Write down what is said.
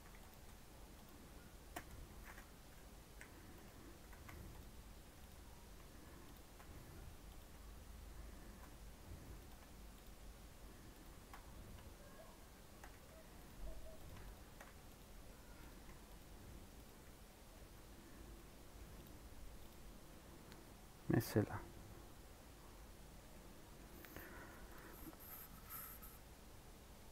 Mesela